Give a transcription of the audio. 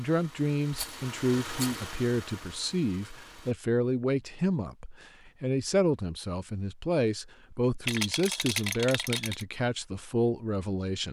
dreamt dreams, in truth, he appeared to perceive, that fairly waked him up, and he settled himself in his place, both to resist his embarrassment and to catch the full revelation.